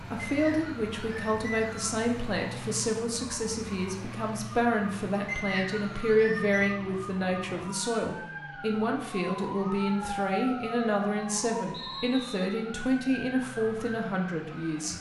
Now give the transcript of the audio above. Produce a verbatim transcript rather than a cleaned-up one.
A field in which we cultivate the same plant for several successive years becomes barren for that plant in a period varying with the nature of the soil. In one field it will be in three, in another in seven, in a third in twenty, in a fourth in a hundred years.